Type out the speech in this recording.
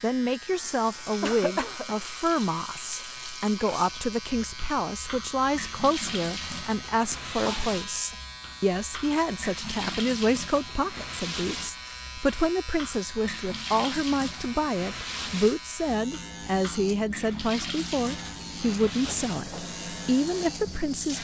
Then make yourself a wig of fir moss, and go up to the king's palace, which lies close here, and ask for a place." Yes, he had such a cap in his waistcoat pocket, said Boots, but when the princess wished with all her might to buy it, Boots said, as he had said twice before, he wouldn't sell it, even if the Prince's